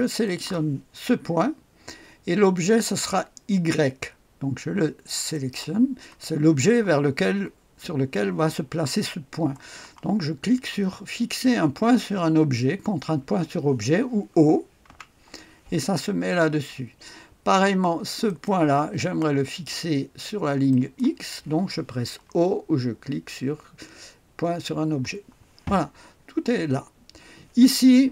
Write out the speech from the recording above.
Je sélectionne ce point et l'objet, ce sera Y. Donc je le sélectionne, c'est l'objet sur lequel va se placer ce point. Donc je clique sur fixer un point sur un objet, contrainte point sur objet ou O, et ça se met là-dessus. Pareillement, ce point-là, j'aimerais le fixer sur la ligne X, donc je presse O ou je clique sur point sur un objet. Voilà, tout est là. Ici,